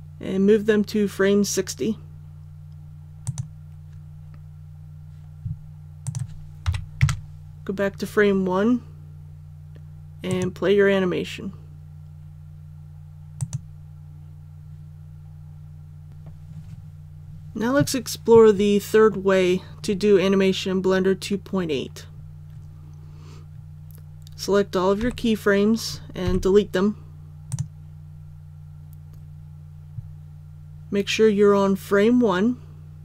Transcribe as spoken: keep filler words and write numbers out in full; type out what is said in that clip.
and move them to frame sixty. Go back to frame one and play your animation. Now let's explore the third way to do animation in Blender two point eight. Select all of your keyframes and delete them. Make sure you're on frame one